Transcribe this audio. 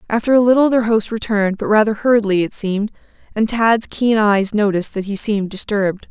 After a little their host returned, but rather hurriedly it seemed, and Tad's keen eyes noticed that he seemed disturbed.